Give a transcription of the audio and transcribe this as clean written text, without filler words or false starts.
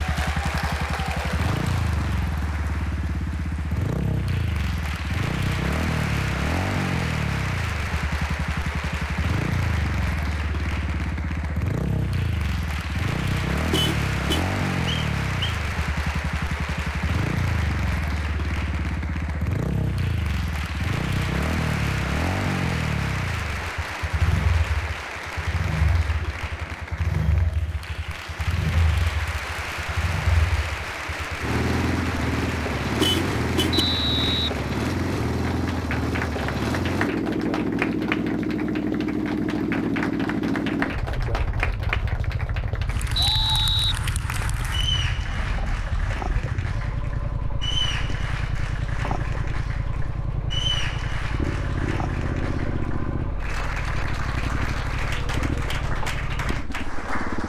(no speech)